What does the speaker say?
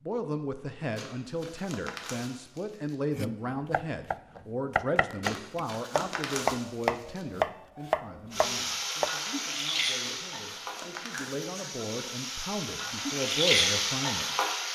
Boil them with the head until tender, then split and lay them round the head, or dredge them with flour after they've been boiled tender and fry them down. If the beef is not boiled tender, they should be laid on a board and pounded before boiling or frying it.